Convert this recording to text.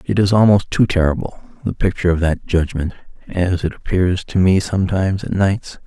It is almost too terrible, the picture of that judgment, as it appears to me sometimes at nights.